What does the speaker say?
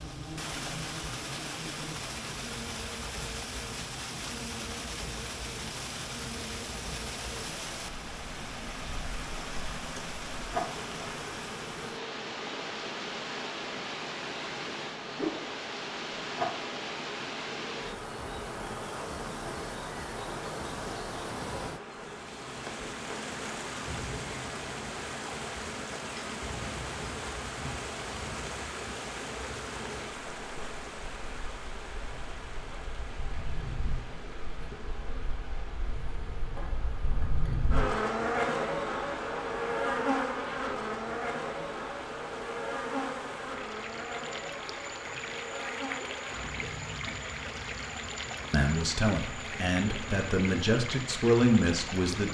Was telling, and that the majestic swirling mist was the